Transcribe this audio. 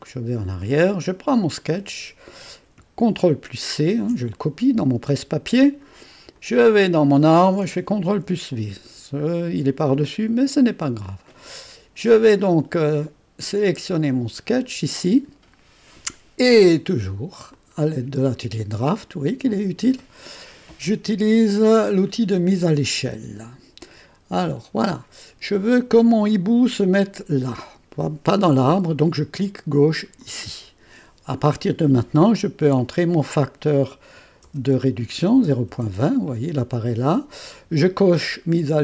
Je vais en arrière, je prends mon sketch, CTRL plus C, hein, je le copie dans mon presse-papier, je vais dans mon arbre, je fais CTRL plus V. Il est par-dessus, mais ce n'est pas grave. Je vais donc sélectionner mon sketch ici, et toujours, à l'aide de l'atelier Draft, vous voyez qu'il est utile, j'utilise l'outil de mise à l'échelle. Alors, voilà, je veux que mon hibou se mette là, pas dans l'arbre, donc je clique gauche ici. À partir de maintenant, je peux entrer mon facteur de réduction, 0.20, vous voyez, il apparaît là. Je coche mise à